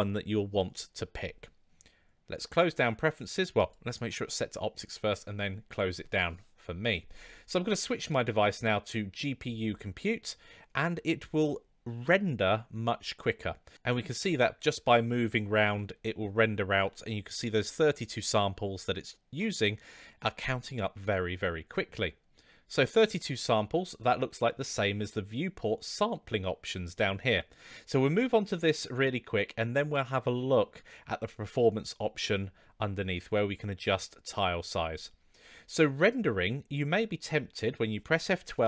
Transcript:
one that you'll want to pick. Let's close down preferences. Well, let's make sure it's set to optics first and then close it down for me. So I'm going to switch my device now to GPU compute, and it will render much quicker. And we can see that just by moving around, it will render out, and you can see those 32 samples that it's using are counting up very, very quickly. So 32 samples, that looks like the same as the viewport sampling options down here. So we'll move on to this really quick, and then we'll have a look at the performance option underneath where we can adjust tile size. So rendering, you may be tempted when you press F12